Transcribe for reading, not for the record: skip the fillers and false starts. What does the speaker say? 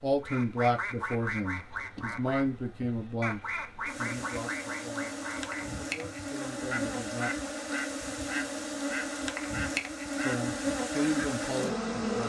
All turned black before him. His mind became a blank, and he dropped the ball. So, cleaned and polished